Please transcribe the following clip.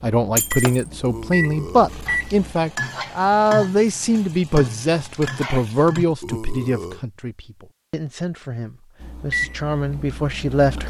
I don't like putting it so plainly, but, in fact, they seem to be possessed with the proverbial stupidity of country people. Didn't send for him. Mrs. Charman, before she left,